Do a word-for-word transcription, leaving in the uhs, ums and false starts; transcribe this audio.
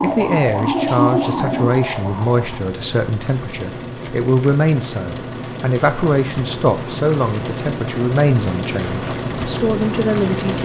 If the air is charged to saturation with moisture at a certain temperature, it will remain so, and evaporation stops so long as the temperature remains unchanged. Store them to their limited